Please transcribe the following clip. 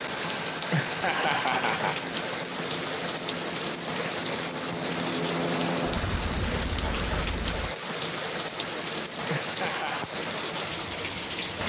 (no speech)